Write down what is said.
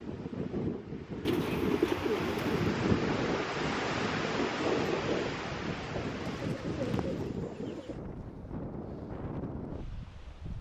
(no speech)